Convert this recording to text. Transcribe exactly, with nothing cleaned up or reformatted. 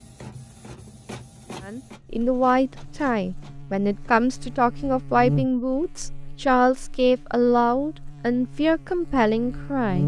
And in the white tie. When it comes to talking of wiping boots, Charles gave a loud and fear-compelling cry.